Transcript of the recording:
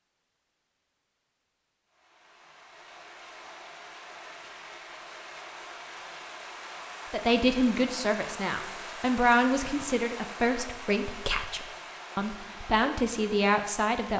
That they did him good service now, and Brown was considered a first-rate catcher. Bound to see the outside of that